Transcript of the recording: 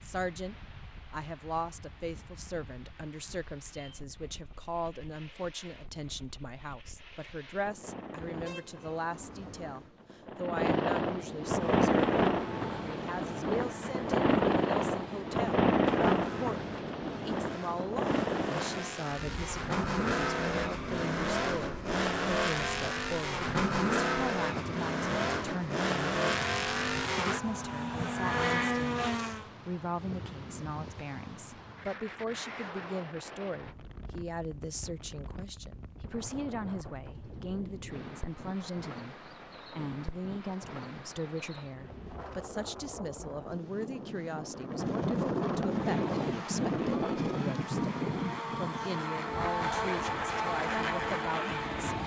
Sergeant, I have lost a faithful servant under circumstances which have called an unfortunate attention to my house. But her dress I remember to the last detail, though I am not usually so observant. He has his meals sent in from the Nelson Hotel, around the corner. He eats them all alone. As she saw that his faculties were now fully restored, taking a step forward, Mr. Pollack advised her to turn her from the door. He dismissed her and sat instantly, revolving the case in all its bearings. But before she could begin her story, he added this searching question. He proceeded on his way, gained the trees, and plunged into them, and, leaning against one, stood Richard Hare. But such dismissal of unworthy curiosity was more difficult to effect than he expected, he understood. From Indian all intrusions till I could look about me and see